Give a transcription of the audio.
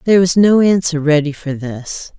There was no answer ready for this.